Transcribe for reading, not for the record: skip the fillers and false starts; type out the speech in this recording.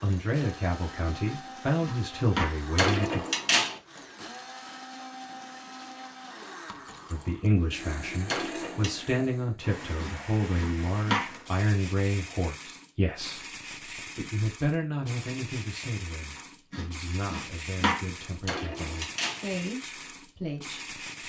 Andrea Cavalcanti found his Tilbury waiting at the English fashion, was standing on tiptoe to hold a large iron-gray horse. Yes, but you had better not have anything to say to him. He's not a very good-tempered gentleman. Age, pledge.